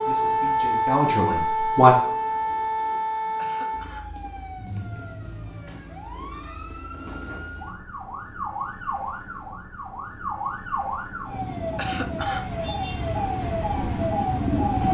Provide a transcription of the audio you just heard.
Mrs. B.J. Falgerlin. What?